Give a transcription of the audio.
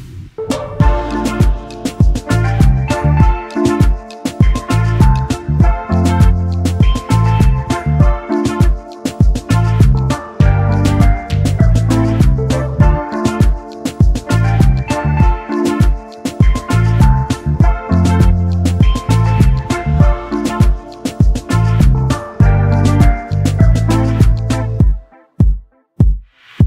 (no speech)